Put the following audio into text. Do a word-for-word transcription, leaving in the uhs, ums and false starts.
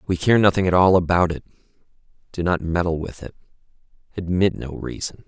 We care nothing at all about it. Do not meddle with it. Admit no reason.